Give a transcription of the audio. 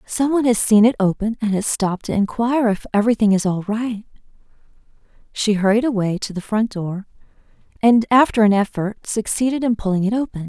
Someone has seen it open and has stopped to inquire if everything is all right. She hurried away to the front door and, after an effort, succeeded in pulling it open.